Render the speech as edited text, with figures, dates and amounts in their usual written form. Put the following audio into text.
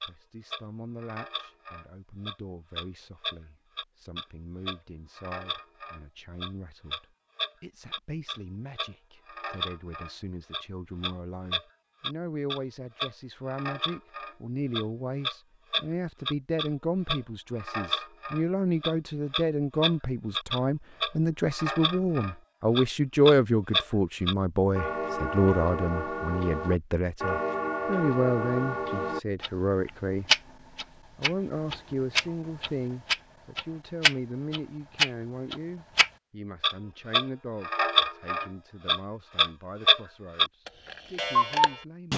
pressed his thumb on the latch and opened the door very softly. Something moved inside, and the chain rattled. "It's that beastly magic," said Edred as soon as the children were alone. "You know we always had dresses for our magic, or nearly always, and they have to be dead and gone people's dresses, and you'll only go to the dead and gone people's time when the dresses were worn." "I wish you joy of your good fortune, my boy," said Lord Arden when he had read the letter. "Very well then," he said heroically. "I won't ask you a single thing, but you'll tell me the minute you can, won't you? You must unchain the dog and take him to the milestone by the crossroads." "Dickie, he is lame